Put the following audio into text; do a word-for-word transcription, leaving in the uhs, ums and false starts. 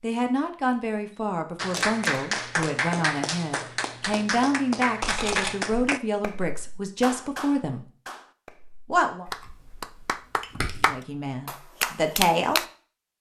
They had not gone very far before Bungle, who had run on ahead, came bounding back to say that the road of yellow bricks was just before them. What? Leggy Man. The tail?